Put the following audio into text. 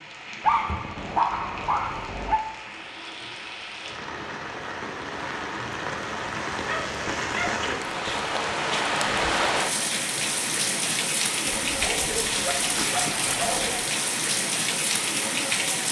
(no speech)